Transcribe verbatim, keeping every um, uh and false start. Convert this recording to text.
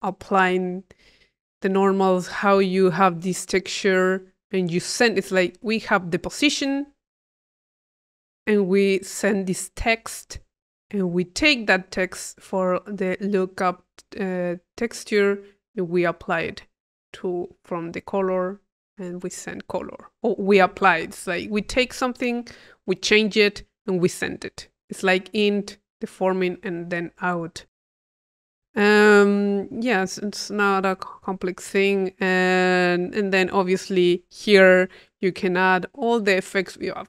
applying the normals, how you have this texture and you send, it's like we have the position and we send this text and we take that text for the lookup uh, texture and we apply it to from the color and we send color. Or we apply it. It's like we take something, we change it and we send it. It's like int, deforming and then out. Um, yes, it's not a complex thing. And, and then obviously here you can add all the effects. You have